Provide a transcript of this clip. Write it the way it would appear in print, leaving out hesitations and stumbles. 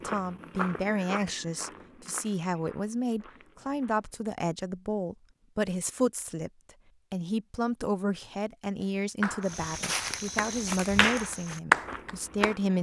Tom, being very anxious to see how it was made, climbed up to the edge of the bowl. But his foot slipped, and he plumped over head and ears into the batter without his mother noticing him, who stared him in